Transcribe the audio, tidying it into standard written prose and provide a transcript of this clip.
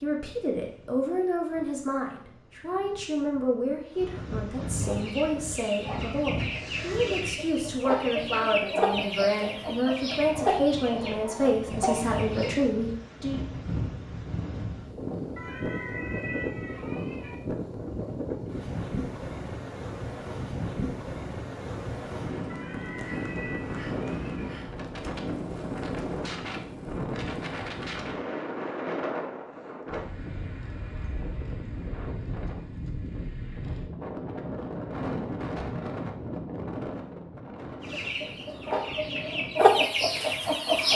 He repeated it over and over in his mind, trying to remember where he had heard that same voice say before. He made an excuse to work in the flower beds on the veranda, and he glanced occasionally at the man's face as he sat under a tree.